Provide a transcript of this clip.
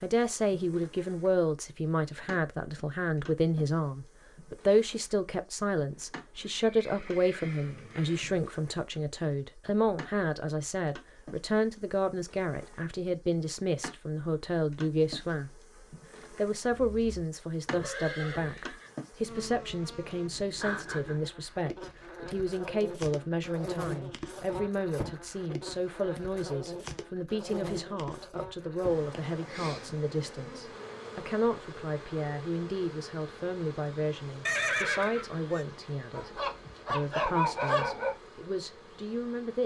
I dare say he would have given worlds if he might have had that little hand within his arm, but though she still kept silence, she shuddered up away from him as you shrink from touching a toad. Clement had, as I said, returned to the gardener's garret after he had been dismissed from the Hôtel Duguay-Soin. There were several reasons for his thus doubling back. His perceptions became so sensitive in this respect that he was incapable of measuring time. Every moment had seemed so full of noises, from the beating of his heart up to the roll of the heavy carts in the distance. "I cannot," replied Pierre, who indeed was held firmly by Virginie. "Besides, I won't," he added. They were of the pastors. It was, "Do you remember this?"